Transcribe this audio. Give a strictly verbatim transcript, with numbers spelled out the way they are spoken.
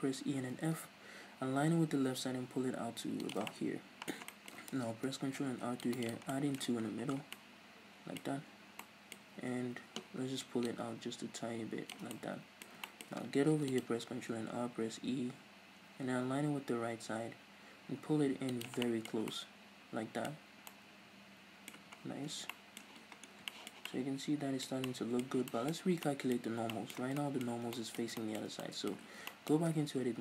press E and then F, align it with the left side and pull it out to about here. Now press Control and R two here, adding two in the middle, like that, and let's just pull it out just a tiny bit, like that. Now get over here, press Control and R, press E, and then align it with the right side, and pull it in very close, like that. Nice. So you can see that it's starting to look good, but let's recalculate the normals. Right now the normals is facing the other side, so go back into edit